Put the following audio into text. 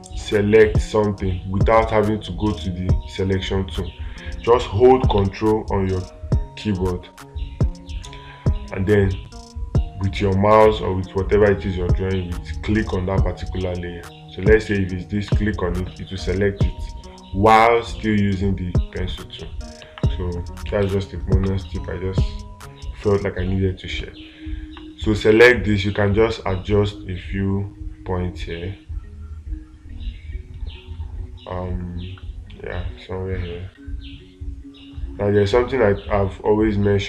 select something without having to go to the selection tool. Just hold Control on your keyboard, and then with your mouse or with whatever it is you're drawing with, click on that particular layer. So let's say if it's this, click on it, it will select it while still using the pencil tool. So that's just a bonus tip I just felt like I needed to share. So select this, you can just adjust a few points here. Yeah, somewhere here. Now there's something I've always mentioned